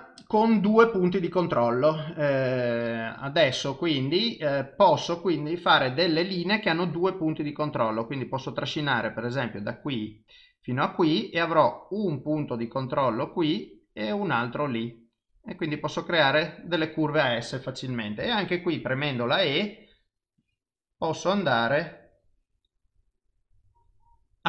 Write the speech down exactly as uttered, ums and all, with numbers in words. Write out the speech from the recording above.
con due punti di controllo. Eh, adesso quindi eh, posso quindi fare delle linee che hanno due punti di controllo, quindi posso trascinare per esempio da qui fino a qui e avrò un punto di controllo qui e un altro lì, e quindi posso creare delle curve a S facilmente. E anche qui, premendo la E, posso andare